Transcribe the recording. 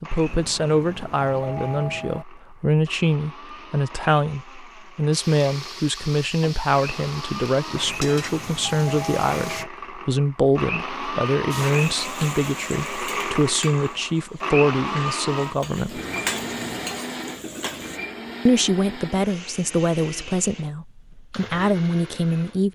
the Pope had sent over to Ireland a nuncio, Rinuccini, an Italian, and this man, whose commission empowered him to direct the spiritual concerns of the Irish, was emboldened by their ignorance and bigotry to assume the chief authority in the civil government. The sooner she went, the better, since the weather was pleasant now, and Adam, when he came in the evening,